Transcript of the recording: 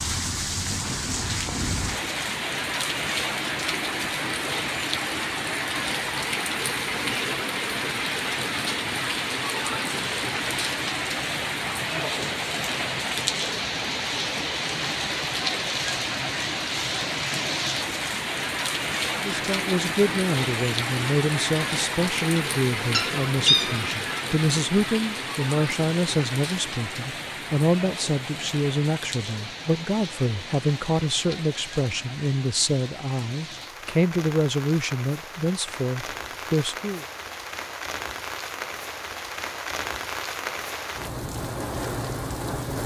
That was a good night of it, and made himself especially agreeable on this occasion. To Mrs. Hooton, the Marchioness has never spoken, and on that subject she is inexorable. But Godfrey, having caught a certain expression in the said eye, came to the resolution that thenceforth their school